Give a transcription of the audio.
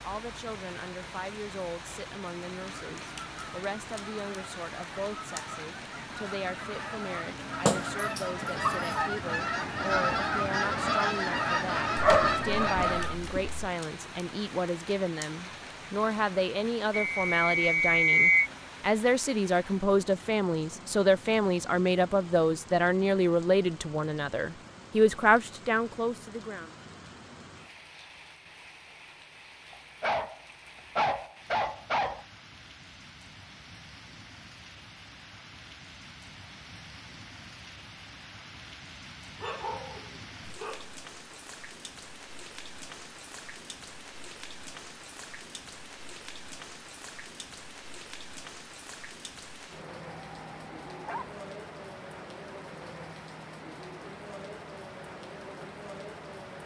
All the children under 5 years old sit among the nurses. The rest of the younger sort of both sexes, till they are fit for marriage, either serve those that sit at table, or, if they are not strong enough for that, stand by them in great silence and eat what is given them. Nor have they any other formality of dining. As their cities are composed of families, so their families are made up of those that are nearly related to one another. He was crouched down close to the ground.